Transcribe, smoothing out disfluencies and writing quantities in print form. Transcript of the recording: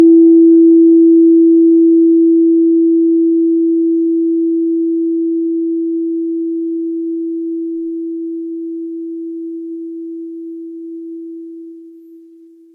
(no speech)